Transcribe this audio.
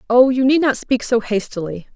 Oh, you need not speak so hastily.